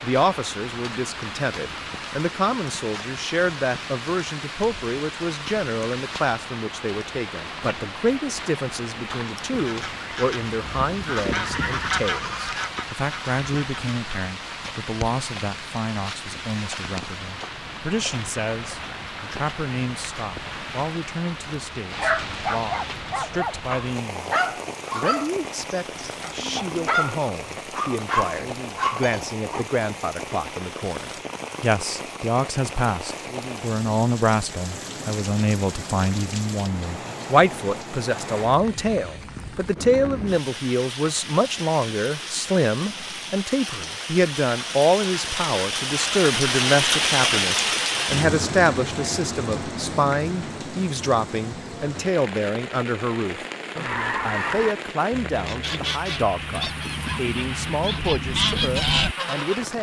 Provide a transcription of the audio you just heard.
The officers were discontented, and the common soldiers shared that aversion to popery which was general in the class from which they were taken. But the greatest differences between the two were in their hind legs and tails. The fact gradually became apparent that the loss of that fine ox was almost irreparable. Tradition says the trapper named Scott, while returning to the States, robbed and stripped by the Indians. "When do you expect she will come home?" he inquired, glancing at the grandfather clock in the corner. "Yes, the ox has passed, for in all Nebraska I was unable to find even one yet." Whitefoot possessed a long tail, but the tail of Nimbleheels was much longer, slim, and tapering. He had done all in his power to disturb her domestic happiness, and had established a system of spying, eavesdropping, and tale-bearing under her roof. Anthea climbed down from the high dog cart, aiding small Porges to earth, and with his hand